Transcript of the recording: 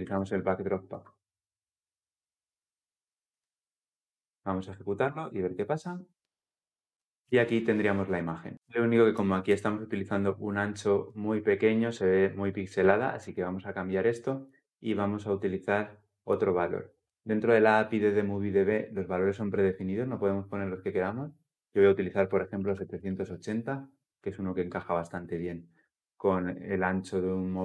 Utilizamos el backdrop pack. Vamos a ejecutarlo y ver qué pasa. Y aquí tendríamos la imagen. Lo único que como aquí estamos utilizando un ancho muy pequeño, se ve muy pixelada, así que vamos a cambiar esto y vamos a utilizar otro valor. Dentro de la API de TheMovieDB los valores son predefinidos, no podemos poner los que queramos. Yo voy a utilizar, por ejemplo, 780, que es uno que encaja bastante bien con el ancho de un móvil.